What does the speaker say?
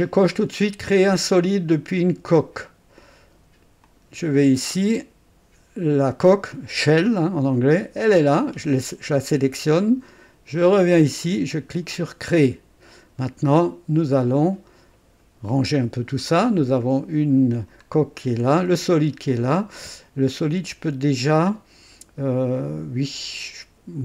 Je coche tout de suite créer un solide depuis une coque. Je vais ici, la coque, shell en anglais, elle est là, je la sélectionne, je reviens ici, je clique sur créer. Maintenant, nous allons ranger un peu tout ça. Nous avons une coque qui est là, le solide qui est là. Le solide, je peux déjà, oui,